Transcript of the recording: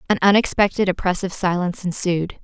An unexpected oppressive silence ensued.